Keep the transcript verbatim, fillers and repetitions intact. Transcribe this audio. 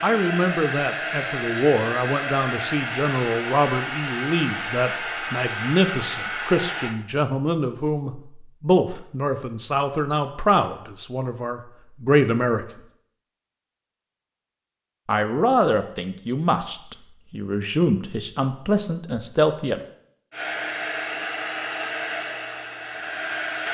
I remember that after the war, I went down to see General Robert E. Lee, that magnificent Christian gentleman of whom both North and South are now proud as one of our great Americans. "I rather think you must," he resumed his unpleasant and stealthy